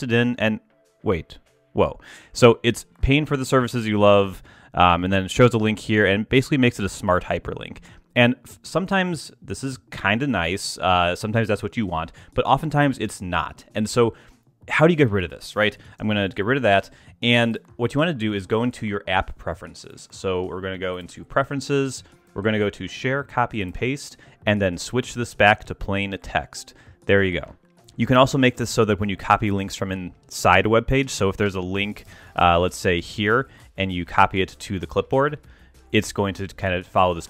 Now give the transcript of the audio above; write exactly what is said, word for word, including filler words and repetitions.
in and wait, whoa. So it's paying for the services you love, um, and then it shows a link here and basically makes it a smart hyperlink. And sometimes this is kind of nice. Uh, sometimes that's what you want, but oftentimes it's not. And so how do you get rid of this, right? I'm going to get rid of that. And what you want to do is go into your app preferences. So we're going to go into preferences. We're going to go to share, copy, and paste, and then switch this back to plain text. There you go. You can also make this so that when you copy links from inside a web page, so if there's a link, uh, let's say here, and you copy it to the clipboard, it's going to kind of follow this